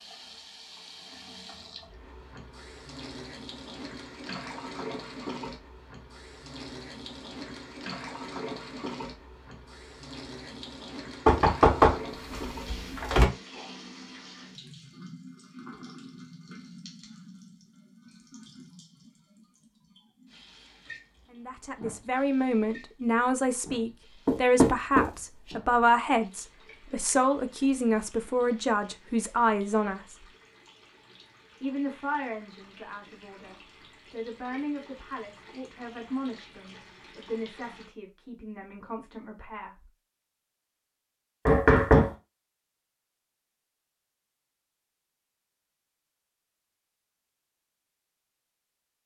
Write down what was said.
That at this very moment, now as I speak, there is perhaps, above our heads, a soul accusing us before a judge whose eye is on us. Even the fire engines are out of order, though the burning of the palace ought to have admonished them of the necessity of keeping them in constant repair.